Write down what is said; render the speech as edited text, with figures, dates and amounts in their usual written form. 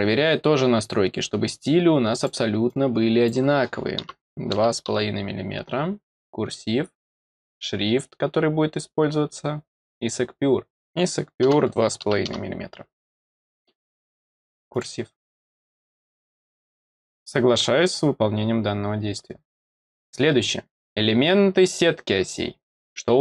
Проверяю тоже настройки, чтобы стили у нас абсолютно были одинаковые. 2,5 мм. Курсив. Шрифт, который будет использоваться. ISAC Pure. ISAC Pure 2,5 мм. Курсив. Соглашаюсь с выполнением данного действия. Следующее. Элементы сетки осей. Что